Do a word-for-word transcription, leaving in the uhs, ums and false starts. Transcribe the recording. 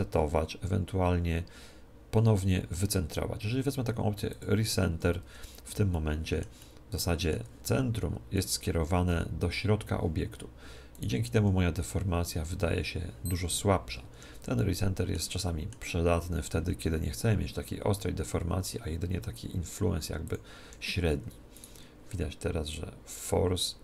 resetować, ewentualnie ponownie wycentrować. Jeżeli wezmę taką opcję recenter, w tym momencie w zasadzie centrum jest skierowane do środka obiektu i dzięki temu moja deformacja wydaje się dużo słabsza. Ten recenter jest czasami przydatny wtedy, kiedy nie chcemy mieć takiej ostrej deformacji, a jedynie taki influence jakby średni. Widać teraz, że force